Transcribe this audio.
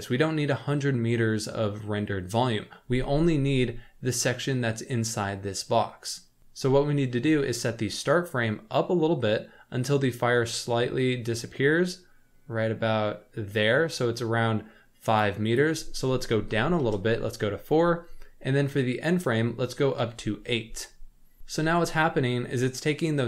We don't need 100 meters of rendered volume. We only need the section that's inside this box. So what we need to do is set the start frame up a little bit until the fire slightly disappears, right about there. So it's around 5 meters. So let's go down a little bit. Let's go to 4. And then for the end frame, let's go up to 8. So now what's happening is it's taking the